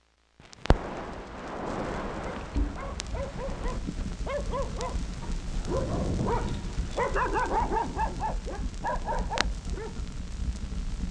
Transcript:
(no speech)